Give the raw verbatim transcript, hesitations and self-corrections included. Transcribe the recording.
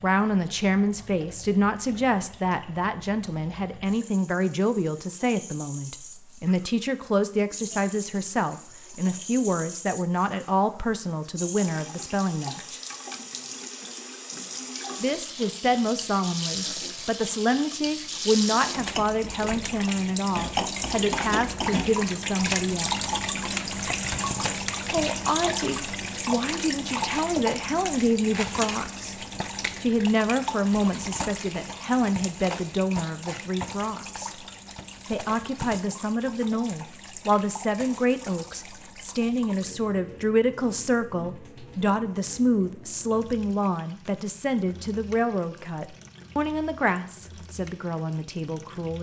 frown on the chairman's face did not suggest that that gentleman had anything very jovial to say at the moment, and the teacher closed the exercises herself in a few words that were not at all personal to the winner of the spelling match. This was said most solemnly, but the solemnity would not have bothered Helen Cameron at all had the task been given to somebody else. "Oh, Auntie, why didn't you tell me that Helen gave me the frocks?" She had never for a moment suspected that Helen had been the donor of the three frocks. They occupied the summit of the knoll, while the seven great oaks, standing in a sort of druidical circle, dotted the smooth, sloping lawn that descended to the railroad cut. "Morning on the grass," said the girl on the table cruelly.